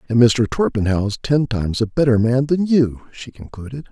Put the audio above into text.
And Mr. Torpenhow's 10 times a better man than you, she concluded.